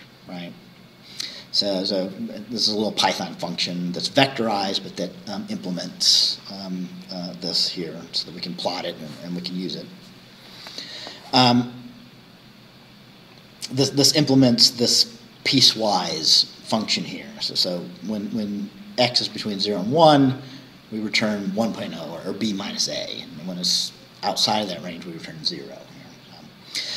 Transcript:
right? So this is a little Python function that's vectorized, but that implements this here so that we can plot it and we can use it. This implements this piecewise function here. So when x is between 0 and 1, we return 1.0 or b minus a. And when it's outside of that range, we return 0.